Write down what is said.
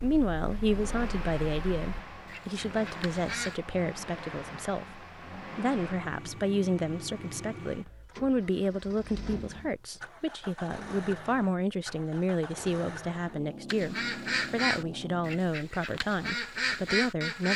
Meanwhile, he was haunted by the idea that he should like to possess such a pair of spectacles himself. Then, perhaps, by using them circumspectly, one would be able to look into people's hearts, which, he thought, would be far more interesting than merely to see what was to happen next year, for that we should all know in proper time, but the other never.